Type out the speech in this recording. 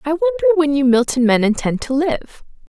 I wonder when you Milton men intend to live.